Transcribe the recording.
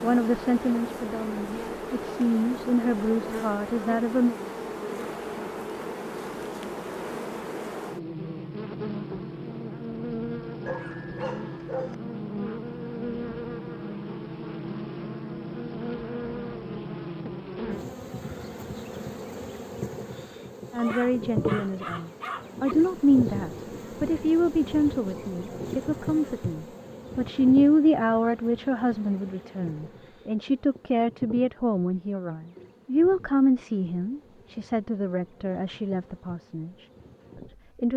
One of the sentiments predominant, it seems, in her bruised heart is that of a man. And very gently on his arm. I do not mean that, but if you will be gentle with me, it will comfort me. But she knew the hour at which her husband would return, and she took care to be at home when he arrived. You will come and see him, she said to the rector as she left the parsonage.